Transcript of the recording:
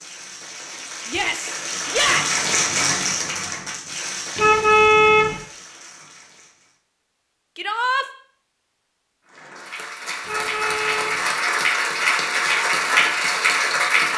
Yes! Yes! Get off!